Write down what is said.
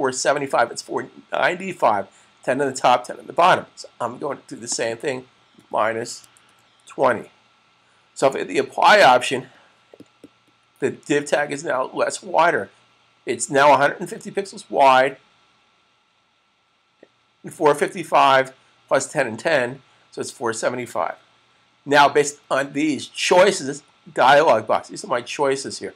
475. It's 495. 10 on the top, 10 on the bottom. So I'm going to do the same thing, minus 20. So if the apply option, the div tag is now less wider. It's now 150 pixels wide, 455 plus 10 and 10, so it's 475. Now, based on these choices, dialog box, these are my choices here.